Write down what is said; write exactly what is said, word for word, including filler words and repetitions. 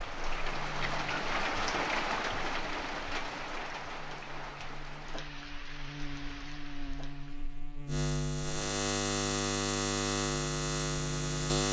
(no speech)